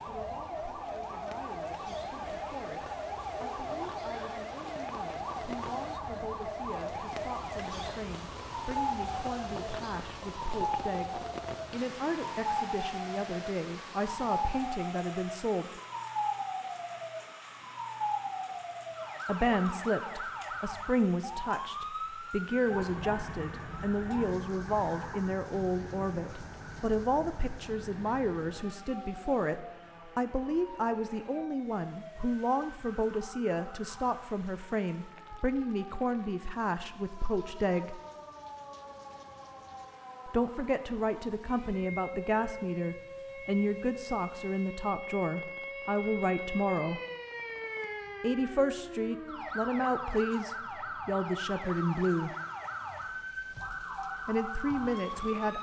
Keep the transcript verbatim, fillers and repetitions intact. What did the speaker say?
bringing me corned beef hash with poached egg. In an art exhibition the other day, I saw a painting that had been sold. A band slipped, a spring was touched, the gear was adjusted, and the wheels revolved in their old orbit. But of all the picture's admirers who stood before it, I believed I was the only one who longed for Boadicea to stop from her frame, bringing me corned beef hash with poached egg. Don't forget to write to the company about the gas meter, and your good socks are in the top drawer. I will write tomorrow. eighty-first Street, let him out, please, yelled the shepherd in blue. And in three minutes we had